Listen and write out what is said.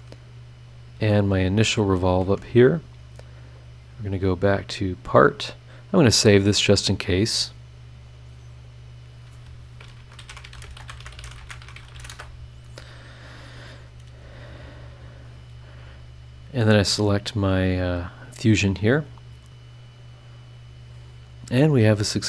and my initial revolve up here. We're going to go back to part. I'm going to save this just in case. And then I select my fusion here. And we have a successful